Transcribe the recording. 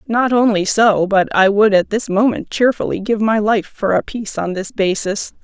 Not only so, but I would at this moment cheerfully give my life for a peace on this basis.